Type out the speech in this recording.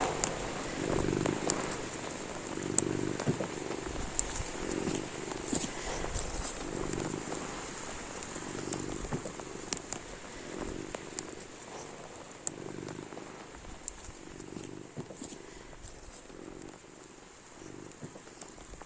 (no speech)